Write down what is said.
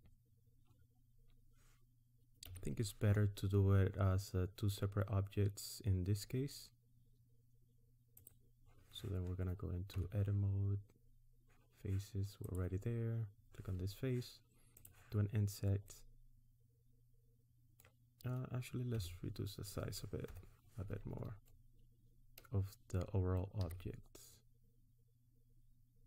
I think it's better to do it as two separate objects in this case. So then we're gonna go into edit mode, faces, we're already there. Click on this face, do an inset. Actually, let's reduce the size of it a bit more of the overall object.